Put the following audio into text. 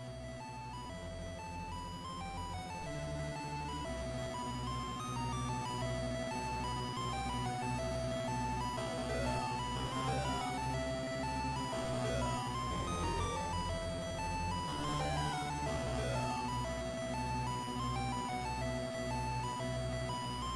(no speech)